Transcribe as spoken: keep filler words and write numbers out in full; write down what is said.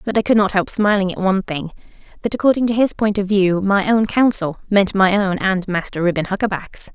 but I could not help smiling at one thing, that according to his point of view, my own counsel meant my own and Master Ribbon Huckaback's.